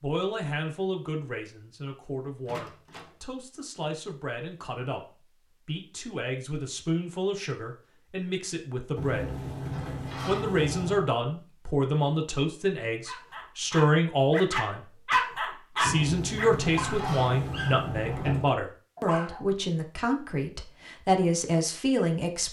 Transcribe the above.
Boil a handful of good raisins in a quart of water. Toast a slice of bread and cut it up. Beat 2 eggs with a spoonful of sugar and mix it with the bread. When the raisins are done, pour them on the toast and eggs, stirring all the time. Season to your taste with wine, nutmeg, and butter. Which in the concrete, that is, as feeling expressed